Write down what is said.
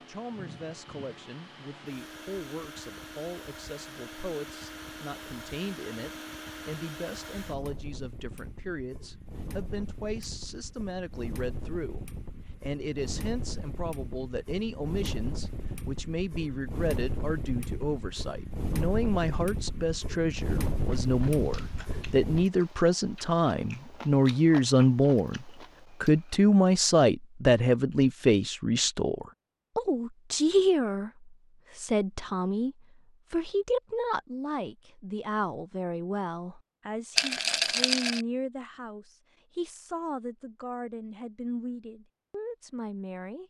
Chalmers' vast collection, with the whole works of all accessible poets not contained in it, and the best anthologies of different periods, have been twice systematically read through, and it is hence improbable that any omissions, which may be regretted, are due to oversight. Knowing my heart's best treasure was no more, that neither present time, nor years unborn, could to my sight that heavenly face restore. "Oh dear," said Tommy, for he did not like the owl very well. As he came near the house, he saw that the garden had been weeded. "Birds, my Mary,"